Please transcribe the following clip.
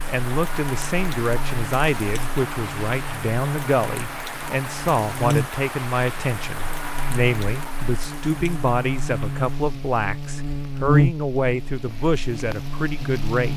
and looked in the same direction as I did, which was right down the gully, and saw what had taken my attention, namely, the stooping bodies of a couple of blacks hurrying away through the bushes at a pretty good rate.